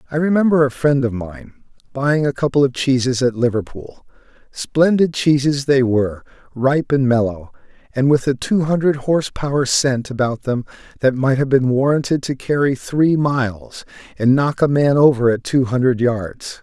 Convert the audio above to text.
I remember a friend of mine buying a couple of cheeses at Liverpool. Splendid cheeses they were, ripe and mellow, and with a 200 horsepower scent about them that might have been warranted to carry 3 miles and knock a man over at 200 yards.